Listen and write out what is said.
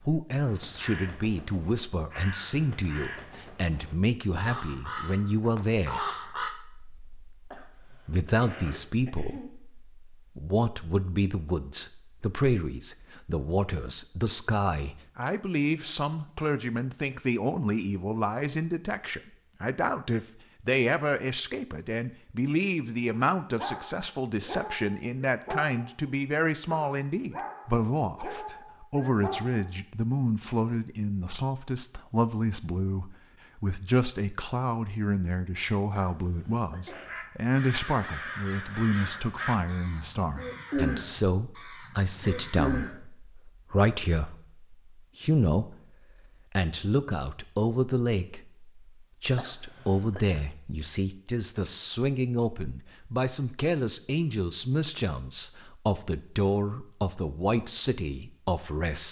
Who else should it be to whisper and sing to you and make you happy when you are there? Without these people, what would be the woods, the prairies, the waters, the sky? I believe some clergymen think the only evil lies in detection. I doubt if they ever escape it, and believe the amount of successful deception in that kind to be very small indeed. But aloft, over its ridge, the moon floated in the softest, loveliest blue, with just a cloud here and there to show how blue it was, and a sparkle where its blueness took fire in the star. And so I sit down, right here, you know, and look out over the lake. Just over there, you see, 'tis the swinging open by some careless angel's mischance of the door of the white city of rest.